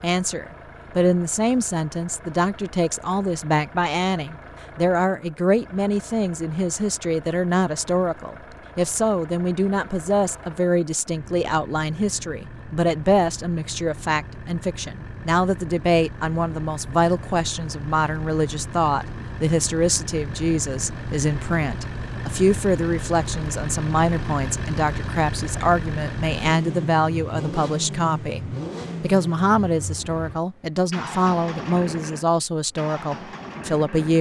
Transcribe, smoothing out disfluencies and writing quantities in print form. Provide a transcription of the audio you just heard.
Answer: but in the same sentence, the doctor takes all this back by adding, there are a great many things in his history that are not historical. If so, then we do not possess a very distinctly outlined history, but at best a mixture of fact and fiction. Now that the debate on one of the most vital questions of modern religious thought, the historicity of Jesus, is in print, a few further reflections on some minor points in Dr. Crapsey's argument may add to the value of the published copy. Because Muhammad is historical, it does not follow that Moses is also historical. Philippa U.